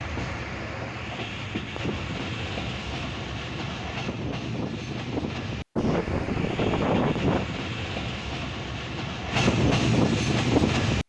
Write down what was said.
(no speech)